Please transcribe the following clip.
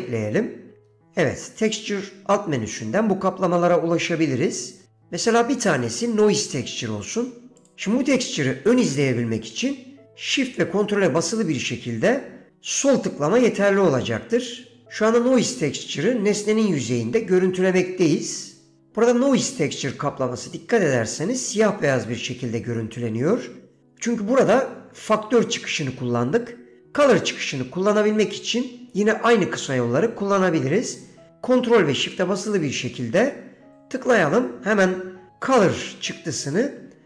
ekleyelim. Evet, Texture alt menüsünden bu kaplamalara ulaşabiliriz. Mesela bir tanesi Noise Texture olsun. Şimdi bu texture'ı ön izleyebilmek için Shift ve Ctrl'e basılı bir şekilde sol tıklama yeterli olacaktır. Şu anda Noise Texture'ı nesnenin yüzeyinde görüntülemekteyiz. Burada Noise Texture kaplaması dikkat ederseniz siyah beyaz bir şekilde görüntüleniyor. Çünkü burada faktör çıkışını kullandık. Color çıkışını kullanabilmek için yine aynı kısa yolları kullanabiliriz. Ctrl ve Shift'e basılı bir şekilde tıklayalım. Hemen Color çıktısını